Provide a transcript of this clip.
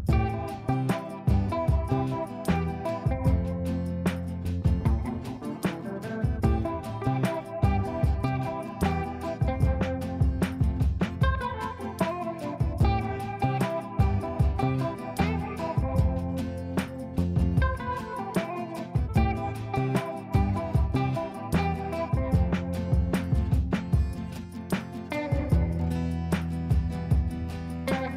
(no speech)